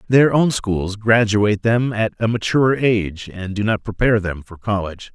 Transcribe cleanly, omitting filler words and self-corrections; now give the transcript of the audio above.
Their own schools graduate them at a mature age and do not prepare them for college.